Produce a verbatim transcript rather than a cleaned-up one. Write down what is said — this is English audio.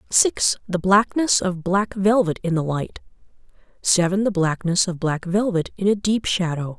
six. The blackness of black velvet in the light. seven. The blackness of black velvet in a deep shadow.